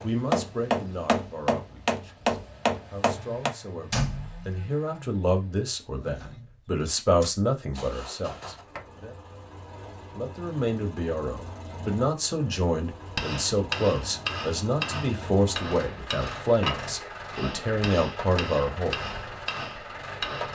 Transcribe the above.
We must break the knot of our obligations, how strong soever, and hereafter love this or that, but espouse nothing but ourselves. Let the remainder be our own, but not so joined and so close as not to be forced away without flaying us or tearing out part of our whole.